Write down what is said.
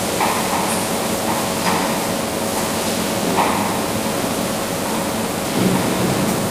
(no speech)